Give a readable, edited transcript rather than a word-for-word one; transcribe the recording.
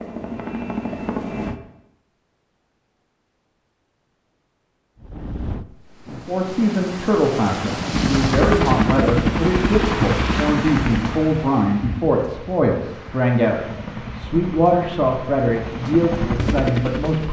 Four-season turtle pasta. In very hot weather, it is difficult to form beef in cold brine before it spoils. Brangetto. Sweetwater saw Frederick yield to exciting but most